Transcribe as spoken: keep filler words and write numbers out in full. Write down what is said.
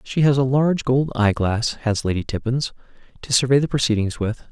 She has a large gold eyeglass, has Lady Tippins, to survey the proceedings with,